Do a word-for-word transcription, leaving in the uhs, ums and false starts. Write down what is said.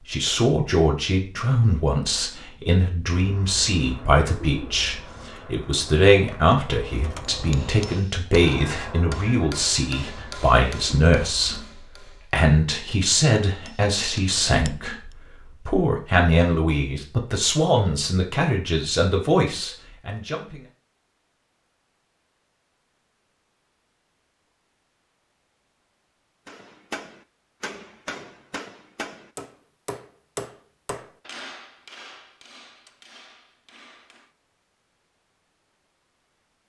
She saw Georgie drown once in a dream sea by the beach. It was the day after he had been taken to bathe in a real sea by his nurse. And he said as he sank, "Poor Annie and Louise, but the swans and the carriages and the voice and jumping..."